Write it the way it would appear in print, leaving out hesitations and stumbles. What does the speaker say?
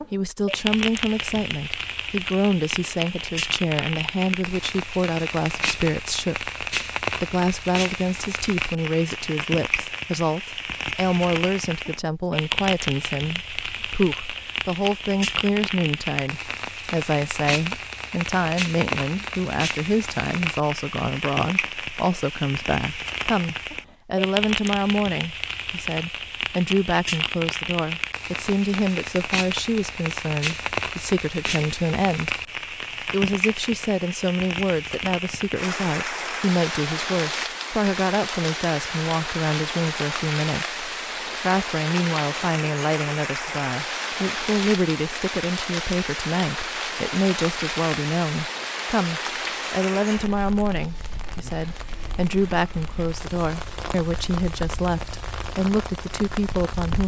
He was still trembling from excitement. He groaned as he sank into his chair, and the hand with which he poured out a glass of spirits shook. The glass rattled against his teeth when he raised it to his lips. Result: ale more lures him to the temple and quietens him. Pooh! The whole thing's clear as noontide. As I say, in time, Maitland, who after his time has also gone abroad, also comes back. Come, at 11 to-morrow morning," he said, and drew back and closed the door. It seemed to him that so far as she was concerned, the secret had come to an end. It was as if she said in so many words that now the secret was out, he might do his worst. Parker got up from his desk and walked around his room for a few minutes, Rathray meanwhile finding and lighting another cigar. "You're at full liberty to stick it into your paper tonight. It may just as well be known. Come, at 11 to-morrow morning," he said, and drew back and closed the door, which he had just left, and looked at the two people upon whom